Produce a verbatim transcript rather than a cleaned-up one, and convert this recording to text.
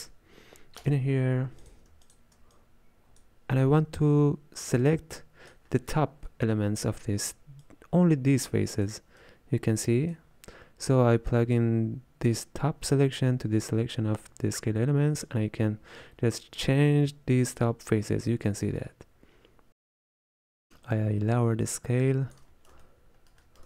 in here, and I want to select the top elements of this, only these faces, you can see. So I plug in this top selection to this selection of the scale elements, and I can just change these top faces. You can see that. I lower the scale